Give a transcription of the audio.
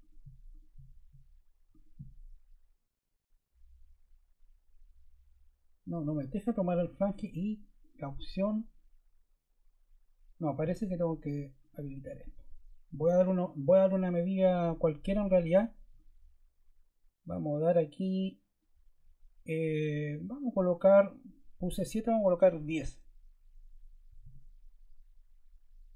No me deja tomar el flanque y la opción. No, parece que tengo que habilitar esto. Voy a dar una medida cualquiera en realidad. Vamos a dar aquí. Vamos a colocar. Puse 7, vamos a colocar 10.